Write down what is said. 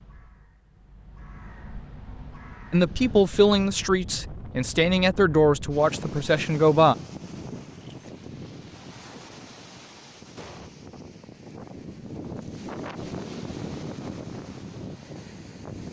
and the people filling the streets and standing at their doors to watch the procession go by.